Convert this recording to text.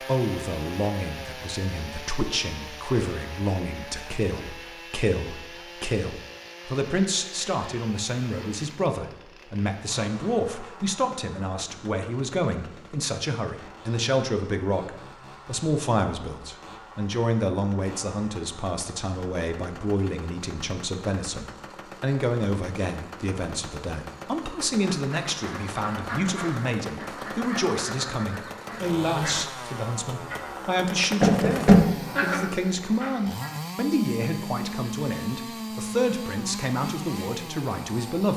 Oh, the longing that was in him, the twitching, quivering longing to kill, kill, kill. Well, the prince started on the same road as his brother and met the same dwarf, who stopped him and asked where he was going in such a hurry. In the shelter of a big rock, a small fire was built, and during their long waits the hunters passed the time away by broiling and eating chunks of venison, and in going over again the events of the day. On passing into the next room he found a beautiful maiden, who rejoiced at his coming. "Alas," said the huntsman, "I am to shoot you dead. It is the king's command." When the year had quite come to an end, the third prince came out of the wood to write to his beloved.